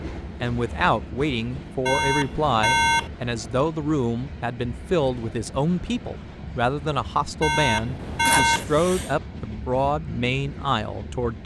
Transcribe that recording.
and without waiting for a reply, and as though the room had been filled with his own people rather than a hostile band, he strode up the broad main aisle toward